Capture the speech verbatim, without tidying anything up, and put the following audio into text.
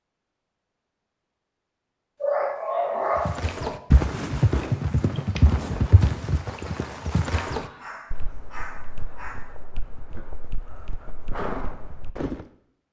(no speech)